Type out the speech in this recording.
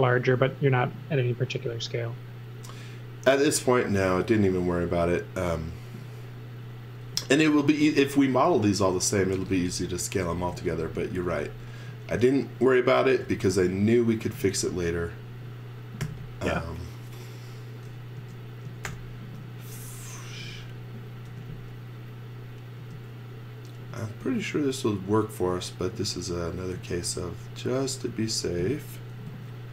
larger, but you're not at any particular scale. At this point, no, I didn't even worry about it. And it will be, if we model these all the same, it'll be easy to scale them all together, but you're right. I didn't worry about it because I knew we could fix it later. Yeah. I'm pretty sure this will work for us, but this is another case of just to be safe.